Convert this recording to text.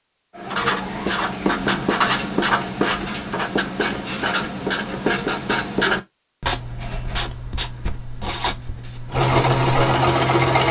(no speech)